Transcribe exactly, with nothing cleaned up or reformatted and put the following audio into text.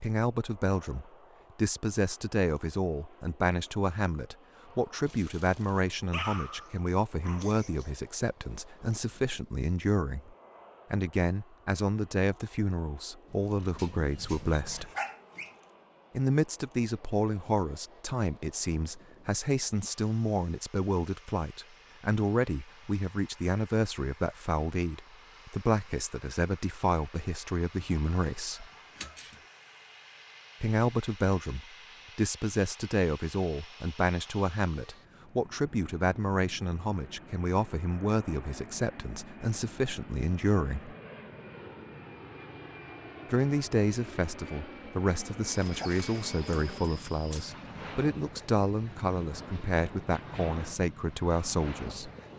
King Albert of Belgium, dispossessed today of his all and banished to a hamlet, what tribute of admiration and homage can we offer him worthy of his acceptance and sufficiently enduring? And again, as on the day of the funerals, all the little graves were blessed. In the midst of these appalling horrors, time, it seems, has hastened still more in its bewildered flight, and already we have reached the anniversary of that foul deed, the blackest that has ever defiled the history of the human race. King Albert of Belgium, dispossessed today of his all and banished to a hamlet, what tribute of admiration and homage can we offer him worthy of his acceptance and sufficiently enduring? During these days of festival, the rest of the cemetery is also very full of flowers, but it looks dull and colourless compared with that corner sacred to our soldiers.